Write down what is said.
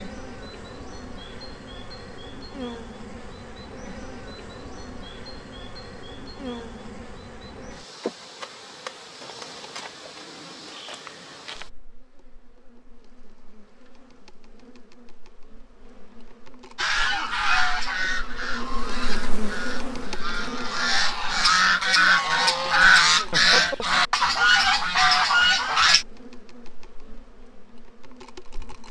(no speech)